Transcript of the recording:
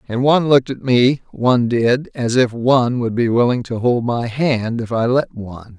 And one looked at me, one did, as if one would be willing to hold my hand if I let one.